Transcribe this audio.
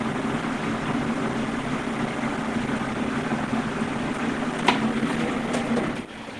(no speech)